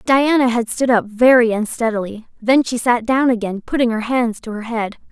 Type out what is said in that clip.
Diana had stood up very unsteadily. Then she sat down again, putting her hands to her head.